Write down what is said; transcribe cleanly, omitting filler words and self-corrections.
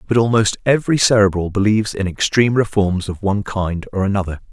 but almost every cerebral believes in extreme reforms of one kind or another.